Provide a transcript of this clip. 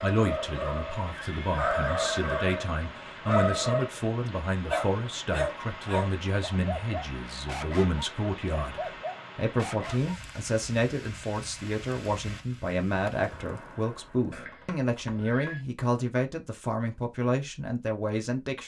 I loitered on the path to the bathhouse in the daytime, and when the sun had fallen behind the forest, I crept along the jasmine hedges of the woman's courtyard. April 14, assassinated in Ford's Theater, Washington by a mad actor, Wilkes Booth. In electioneering, he cultivated the farming population and their ways and dictions.